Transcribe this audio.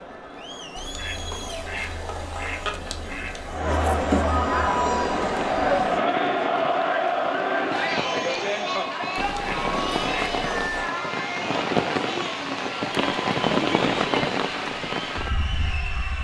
(no speech)